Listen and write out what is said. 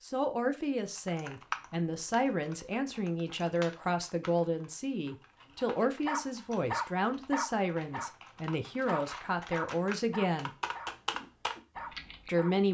So Orpheus sang, and the Sirens answering each other across the golden sea, till Orpheus's voice drowned the Sirens, and the heroes caught their oars again. After many